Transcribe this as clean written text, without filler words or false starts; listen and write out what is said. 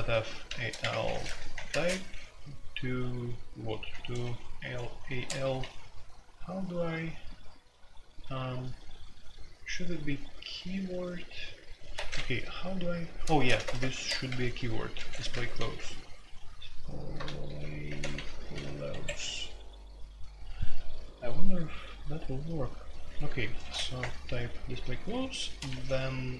have AL type to what to AL. How do I should it be keyword? Okay, how do I, oh yeah, this should be a keyword, display close. Display close. I wonder if that will work. Okay, so type display close, then